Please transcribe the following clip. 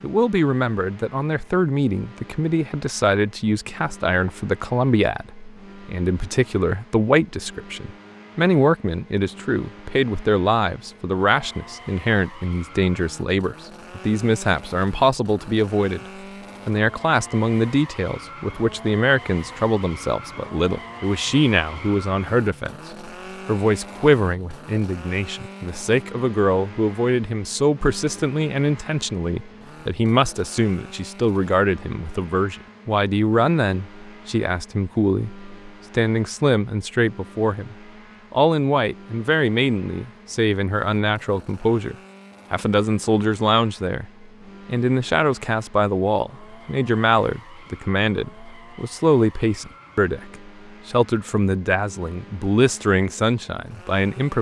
It will be remembered that on their third meeting, the committee had decided to use cast iron for the Columbiad, and in particular, the white description. Many workmen, it is true, paid with their lives for the rashness inherent in these dangerous labors. But these mishaps are impossible to be avoided, and they are classed among the details with which the Americans trouble themselves but little. It was she now who was on her defense, her voice quivering with indignation, for the sake of a girl who avoided him so persistently and intentionally that he must assume that she still regarded him with aversion. "Why do you run then?" she asked him coolly, standing slim and straight before him, all in white and very maidenly, save in her unnatural composure. Half a dozen soldiers lounged there, and in the shadows cast by the wall, Major Mallard, the commandant, was slowly pacing her deck, sheltered from the dazzling, blistering sunshine by an improvised